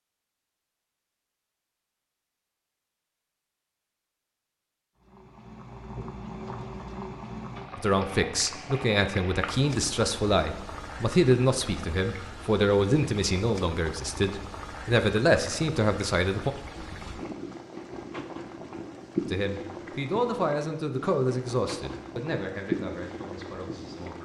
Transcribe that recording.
The wrong fix, looking at him with a keen, distrustful eye. But he did not speak to him, for their old intimacy no longer existed. Nevertheless, he seemed to have decided upon to him. Feed all the fires until the coal is exhausted, but never can recover from his paroxysm.